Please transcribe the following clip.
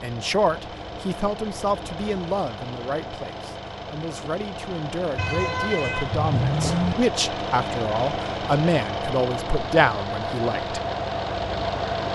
In short, he felt himself to be in love in the right place, and was ready to endure a great deal of predominance, which, after all, a man could always put down when he liked.